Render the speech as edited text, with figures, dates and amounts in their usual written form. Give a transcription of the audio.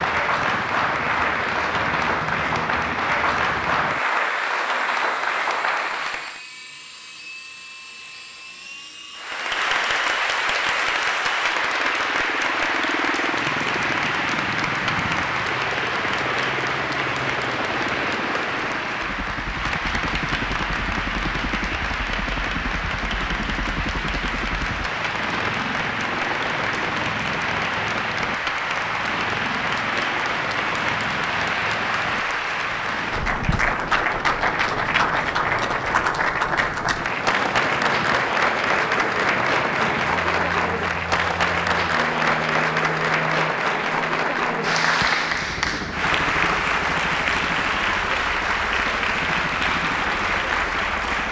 (no speech)